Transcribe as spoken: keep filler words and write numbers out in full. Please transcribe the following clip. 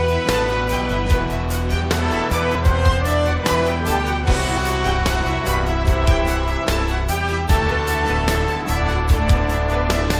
(no speech)